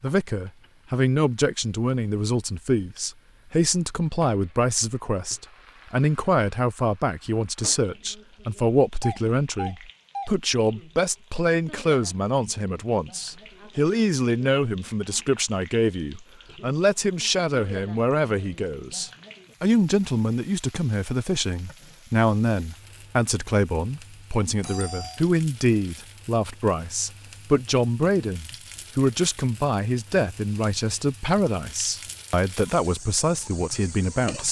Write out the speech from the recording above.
The vicar, having no objection to earning the resultant fees, hastened to comply with Bryce's request and inquired how far back he wanted to search and for what particular entry. "Put your best plain-clothes man onto him at once. He'll easily know him from the description I gave you, and let him shadow him wherever he goes." "A young gentleman that used to come here for the fishing, now and then," answered Claiborne, pointing at the river. "Who indeed?" laughed Bryce. "But John Braden, who had just come by his death in Wrychester Paradise." That was precisely what he had been about to